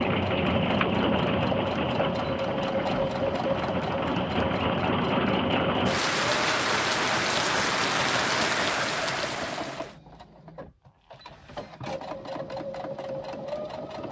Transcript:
(no speech)